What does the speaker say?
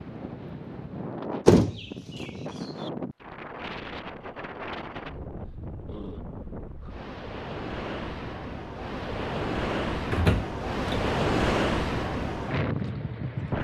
(no speech)